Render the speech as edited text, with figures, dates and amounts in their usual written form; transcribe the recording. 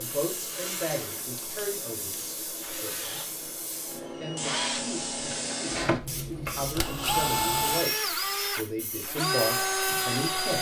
boats and baggage was carried over and covered and settled in the lake, where they disembarked and encamped